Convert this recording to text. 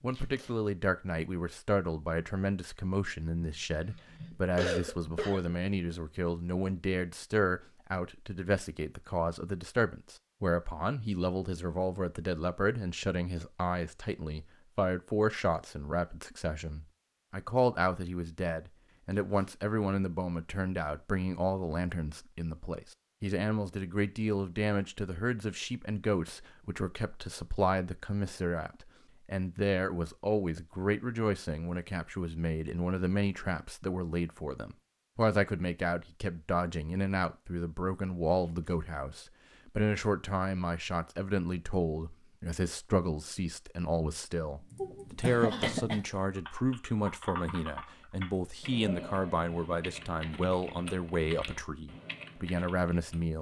One particularly dark night, we were startled by a tremendous commotion in this shed, but as this was before the man-eaters were killed, no one dared stir out to investigate the cause of the disturbance. Whereupon, he leveled his revolver at the dead leopard, and shutting his eyes tightly, fired 4 shots in rapid succession. I called out that he was dead, and at once everyone in the boma turned out, bringing all the lanterns in the place. These animals did a great deal of damage to the herds of sheep and goats, which were kept to supply the commissariat, and there was always great rejoicing when a capture was made in one of the many traps that were laid for them. As far as I could make out, he kept dodging in and out through the broken wall of the goat house, but in a short time my shots evidently told, as his struggles ceased and all was still. The terror of the sudden charge had proved too much for Mahina, and both he and the carbine were by this time well on their way up a tree. Began a ravenous meal.